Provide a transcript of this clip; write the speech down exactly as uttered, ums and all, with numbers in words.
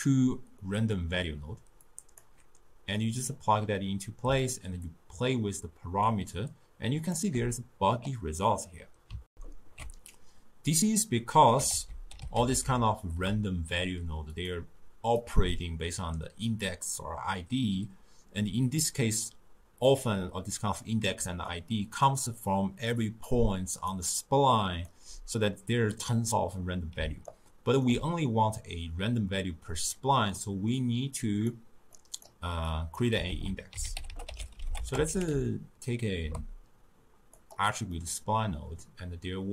to random value node, and you just plug that into place, and then you play with the parameter, and you can see there's a buggy result here. This is because all this kind of random value node, they are operating based on the index or I D, and in this case, often all this kind of index and I D comes from every point on the spline, so that there are tons of random value. But we only want a random value per spline, so we need to uh, create an index. So let's uh, take an attribute spline node, and there will